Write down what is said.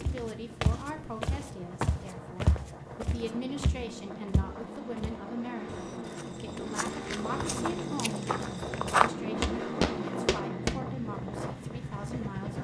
responsibility for our protest is, therefore, with the administration and not with the women of America. If the lack of democracy at home, the administration its fight for democracy 3,000 miles